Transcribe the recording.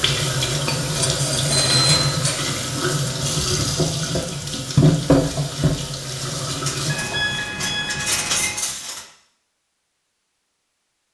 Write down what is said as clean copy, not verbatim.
(no speech)